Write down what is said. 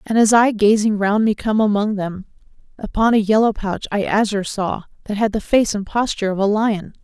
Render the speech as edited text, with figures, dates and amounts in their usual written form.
And as I, gazing round me, come among them, upon a yellow pouch I azure saw, that had the face and posture of a lion.